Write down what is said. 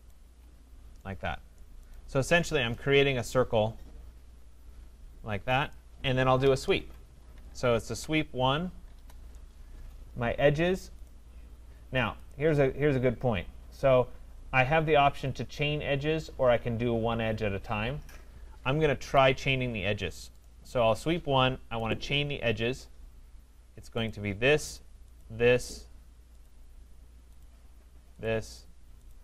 like that. So essentially, I'm creating a circle like that, and then I'll do a sweep. So it's a sweep 1. My edges. Now, here's a good point. So I have the option to chain edges, or I can do one edge at a time. I'm going to try chaining the edges. So I'll sweep 1. I want to chain the edges. It's going to be this, this, this,